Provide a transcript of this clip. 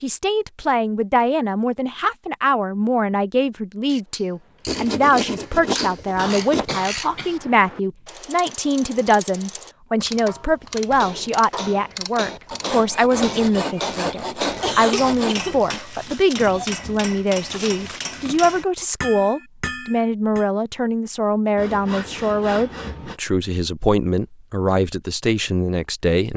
He stayed playing with Diana more than half an hour more'n I gave her leave to, and now she's perched out there on the woodpile talking to Matthew, 19 to the dozen, when she knows perfectly well she ought to be at her work. Of course, I wasn't in the 5th grade. I was only in the 4th, but the big girls used to lend me theirs to read. Did you ever go to school? Demanded Marilla, turning the sorrel mare down the shore road. True to his appointment, arrived at the station the next day